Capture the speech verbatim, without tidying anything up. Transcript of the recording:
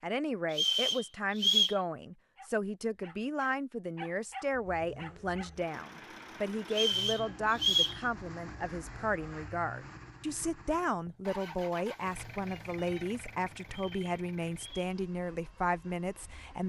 At any rate, it was time to be going, so he took a beeline for the nearest stairway and plunged down. But he gave the little doctor the compliment of his parting regard. "You sit down, little boy," asked one of the ladies after Toby had remained standing nearly five minutes and